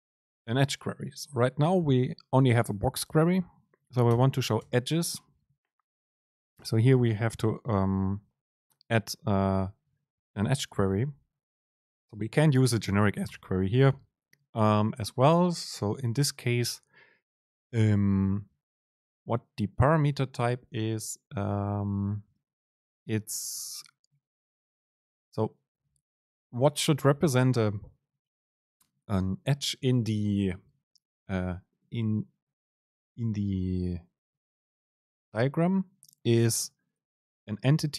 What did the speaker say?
an edge query. So right now we only have a box query, so we want to show edges. So here we have to add an edge query. So we can use a generic edge query here as well. So in this case, what the parameter type is, so what should represent an edge in the diagram is an entity